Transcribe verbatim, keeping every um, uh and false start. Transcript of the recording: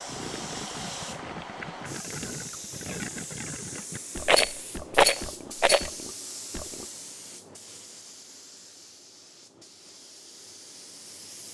(no speech)